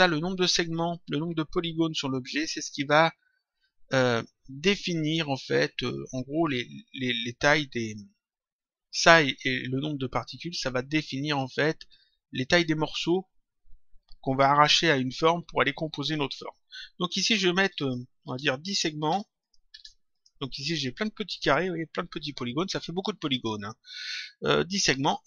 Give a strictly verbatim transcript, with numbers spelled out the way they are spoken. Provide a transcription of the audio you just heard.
le nombre de segments, le nombre de polygones sur l'objet, c'est ce qui va euh, définir en fait, euh, en gros les, les, les tailles des... Ça et, et le nombre de particules, ça va définir en fait les tailles des morceaux qu'on va arracher à une forme pour aller composer une autre forme. Donc ici je vais mettre, euh, on va dire dix segments. Donc ici j'ai plein de petits carrés, vous voyez, plein de petits polygones, ça fait beaucoup de polygones. Hein. Euh, dix segments,